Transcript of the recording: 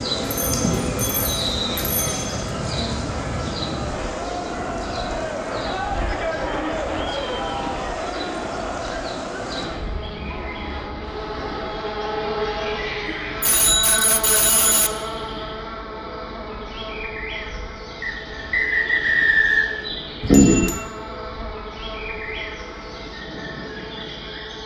(no speech)